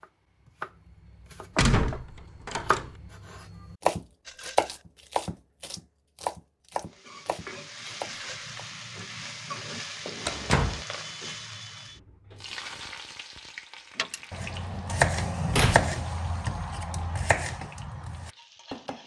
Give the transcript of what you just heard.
(no speech)